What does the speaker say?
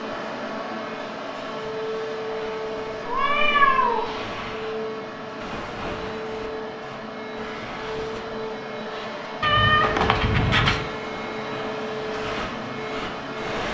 (no speech)